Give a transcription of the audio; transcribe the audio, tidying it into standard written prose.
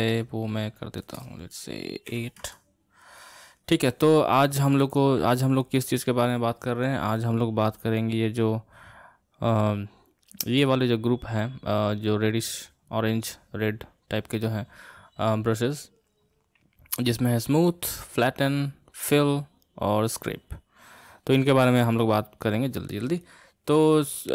वो मैं कर देता हूँ, लेट्स से 8। ठीक है, तो आज हम लोग किस चीज़ के बारे में बात कर रहे हैं? आज हम लोग बात करेंगे ये वाले जो ग्रुप हैं, जो रेडिश ऑरेंज रेड टाइप के जो हैं ब्रशेस, जिसमें है स्मूथ, फ्लैटन, फिल और स्क्रैप। तो इनके बारे में हम लोग बात करेंगे जल्दी। तो